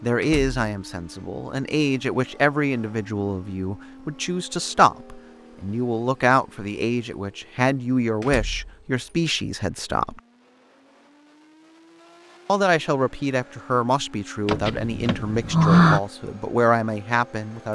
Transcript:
There is, I am sensible, an age at which every individual of you would choose to stop, and you will look out for the age at which, had you your wish, your species had stopped. All that I shall repeat after her must be true without any intermixture of falsehood, but where I may happen, without